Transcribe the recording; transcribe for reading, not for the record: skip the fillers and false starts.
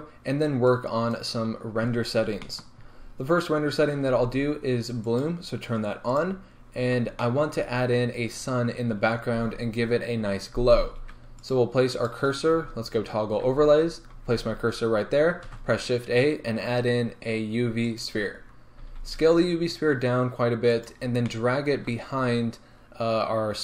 and then work on some render settings. The first render setting that I'll do is bloom, so turn that on, and I want to add in a sun in the background and give it a nice glow. So we'll place our cursor, let's go toggle overlays, place my cursor right there, press Shift A and add in a UV sphere. Scale the UV sphere down quite a bit and then drag it behind our